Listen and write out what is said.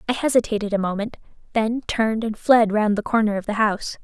I hesitated a moment, then turned and fled round the corner of the house.